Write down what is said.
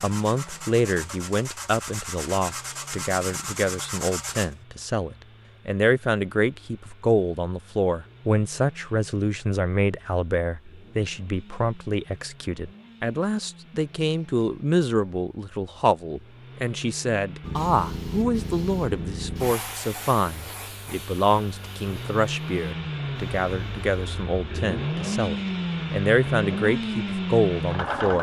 A month later, he went up into the loft to gather together some old tin to sell it, and there he found a great heap of gold on the floor. When such resolutions are made, Albert, they should be promptly executed. At last they came to a miserable little hovel, and she said, "Ah, who is the lord of this forest so fine?" "It belongs to King Thrushbeard," to gather together some old tin to sell it, and there he found a great heap of gold on the floor.